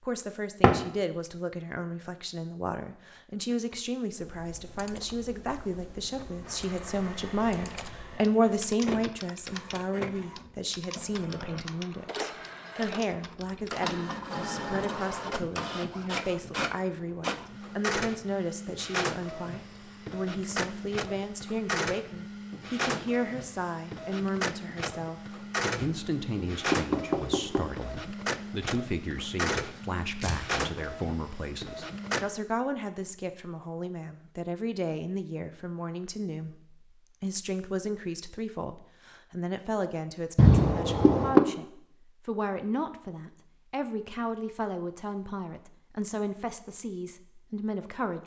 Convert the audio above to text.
Of course, the first thing she did was to look at her own reflection in the water, and she was extremely surprised to find that she was exactly like the shepherdess she had so much admired, and wore the same white dress and flowery wreath that she had seen in the painted windows. Her hair, black as ebony, was spread across the pillows, making her face look ivory white, and the prince noticed that she was unquiet, and when he softly advanced, fearing to wake her, he could hear her sigh and murmur to herself. The instantaneous change was startling. The two figures seemed to flash back into their former places. Now Sir Gawain had this gift from a holy man, that every day in the year, from morning to noon, his strength was increased threefold, and then it fell again to its natural measure. Hardship, for were it not for that, every cowardly fellow would turn pirate, and so infest the seas, and men of courage